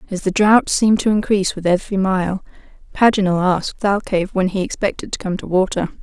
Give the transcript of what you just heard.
As the drought seemed to increase with every mile, Paganel asked Thalcave when he expected to come to water.